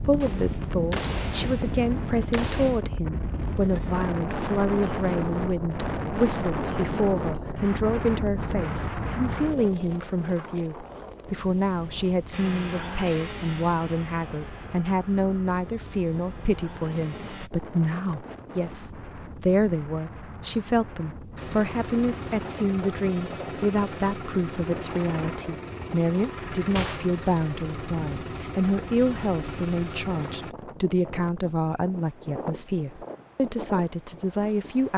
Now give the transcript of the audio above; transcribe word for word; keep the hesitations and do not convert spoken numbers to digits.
Full of this thought, she was again pressing toward him, when a violent flurry of rain and wind whistled before her and drove into her face, concealing him from her view. Before now she had seen him look pale and wild and haggard, and had known neither fear nor pity for him. But now, yes, there they were. She felt them. Her happiness had seemed a dream, without that proof of its reality. Marian did not feel bound to reply, and her ill health remained charged to the account of our unlucky atmosphere. They decided to delay a few